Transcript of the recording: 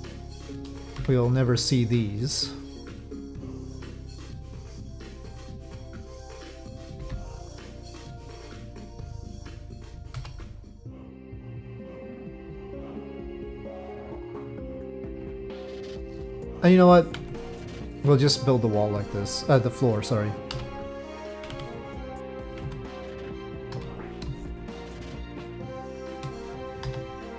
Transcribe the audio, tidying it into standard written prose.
We'll never see these. And you know what? We'll just build the wall like this. The floor, sorry.